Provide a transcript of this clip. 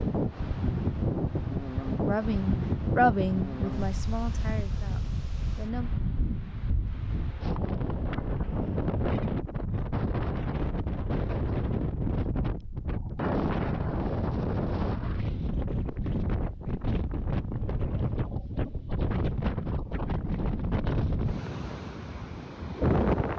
rubbing with my small tired thumb. The number